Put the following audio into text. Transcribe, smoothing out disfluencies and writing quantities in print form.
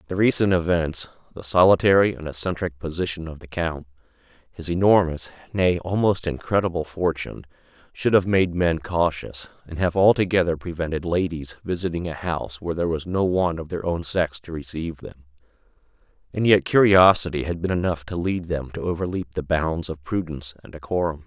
The recent events, the solitary and eccentric position of the Count, his enormous, nay, almost incredible fortune, should have made men cautious, and have altogether prevented ladies visiting a house where there was no one of their own sex to receive them. And yet curiosity had been enough to lead them to overleap the bounds of prudence and decorum.